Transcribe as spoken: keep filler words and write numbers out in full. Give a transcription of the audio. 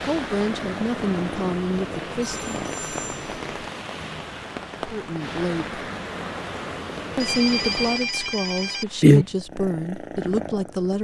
Cold Branch had nothing in common with the crystal. Pertinent lake. Passing with the blotted scrawls which she had just burned, it looked like the letter